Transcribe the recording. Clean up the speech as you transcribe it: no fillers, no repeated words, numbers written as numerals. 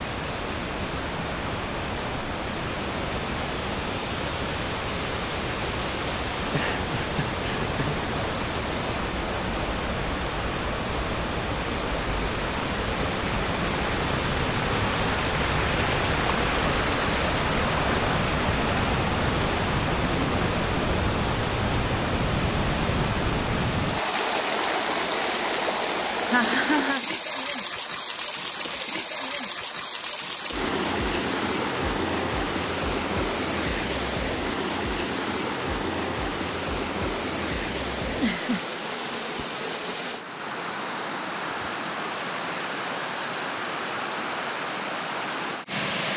(no speech)